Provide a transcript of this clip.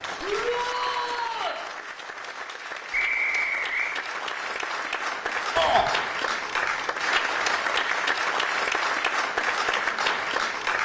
(no speech)